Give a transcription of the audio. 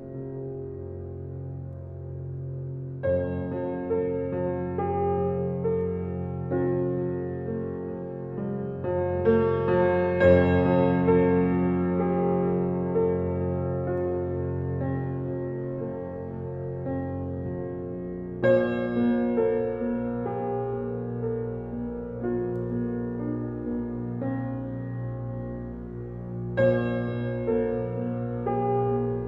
(no speech)